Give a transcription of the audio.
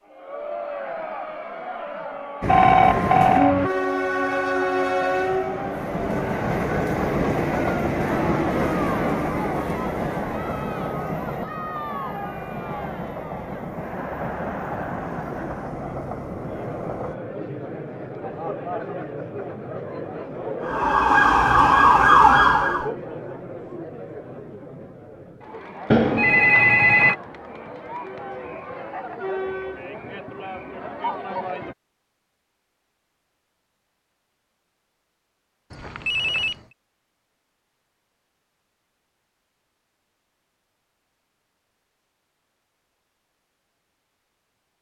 (no speech)